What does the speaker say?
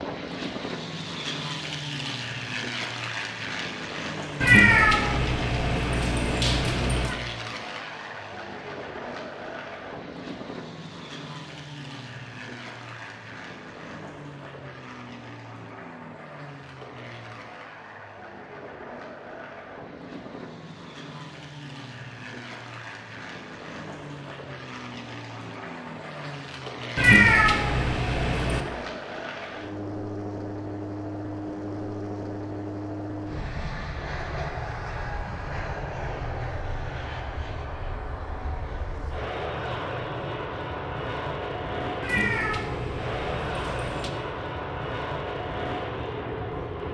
(no speech)